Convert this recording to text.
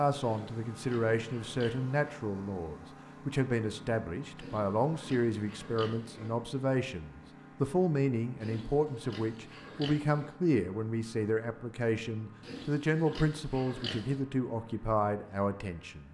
pass on to the consideration of certain natural laws, which have been established by a long series of experiments and observations, the full meaning and importance of which will become clear when we see their application to the general principles which have hitherto occupied our attention.